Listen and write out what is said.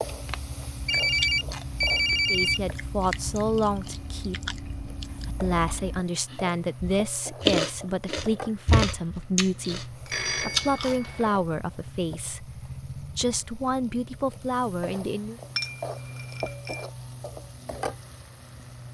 He had fought so long to keep. At last I understand that this is but a fleeting phantom of beauty, a fluttering flower of a face. Just one beautiful flower in the